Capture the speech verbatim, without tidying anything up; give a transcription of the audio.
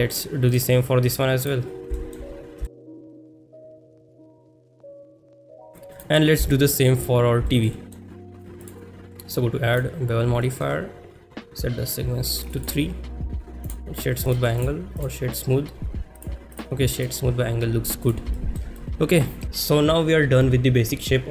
Let's do the same for this one as well. And let's do the same for our T V. So go to add bevel modifier, set the segments to three, shade smooth by angle or shade smooth. Okay, shade smooth by angle looks good. Okay, so now we are done with the basic shape